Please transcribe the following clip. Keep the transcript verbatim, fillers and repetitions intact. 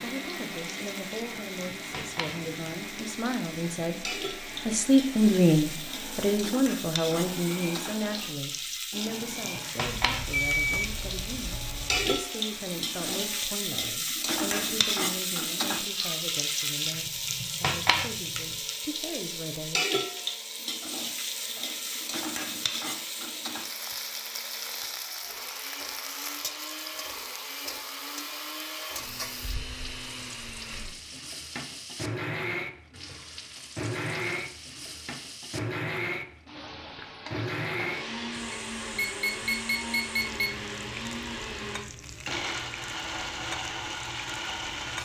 He smiled and said, "I sleep and dream, but it is wonderful how one can dream so naturally, and know besides so exactly what it is that he dreams." This the lieutenant felt most poignantly, and when she could even dream when she held against the window, sighed so deeply. Two fairies were there.